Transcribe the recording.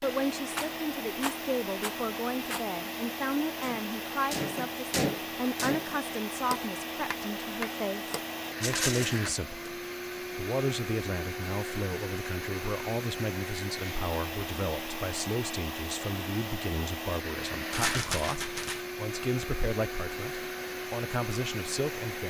But when she slipped into the east gable before going to bed and found that Anne had cried herself to sleep, an unaccustomed softness crept into her face. The explanation is simple. The waters of the Atlantic now flow over the country where all this magnificence and power were developed by slow stages from the rude beginnings of barbarism. Cotton cloth, on skins prepared like parchment, on a composition of silk and